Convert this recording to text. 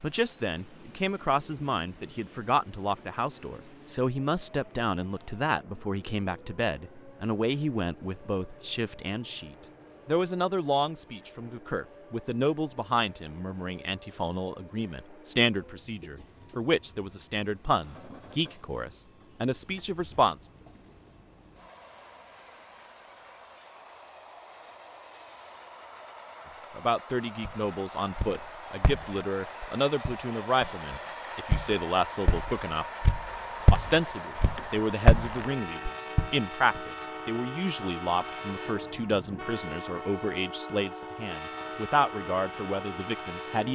But just then, it came across his mind that he had forgotten to lock the house door, so he must step down and look to that before he came back to bed, and away he went with both shift and sheet. There was another long speech from Gaucourt, with the nobles behind him murmuring antiphonal agreement, standard procedure, for which there was a standard pun, geek chorus, and a speech of response. About 30 geek nobles on foot, a gift litterer, another platoon of riflemen, if you say the last syllable quick enough. Ostensibly, they were the heads of the ringleaders. In practice, they were usually lopped from the first 24 prisoners or overage slaves at hand, without regard for whether the victims had